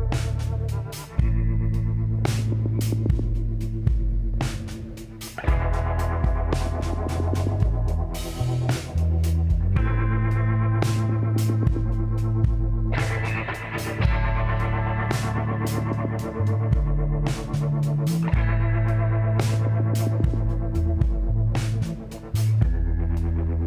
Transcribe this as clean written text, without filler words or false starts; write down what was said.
(no speech)